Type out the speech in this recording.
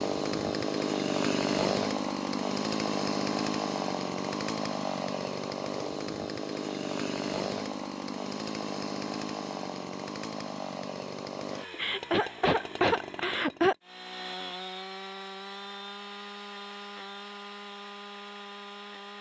(no speech)